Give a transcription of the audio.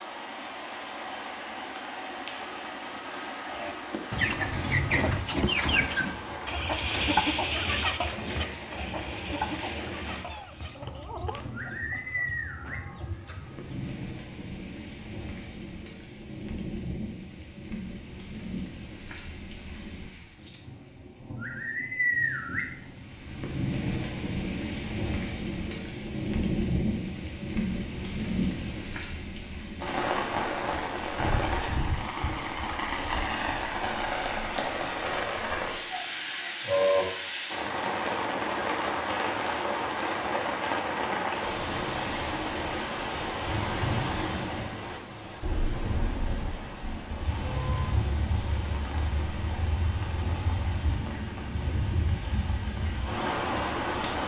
(no speech)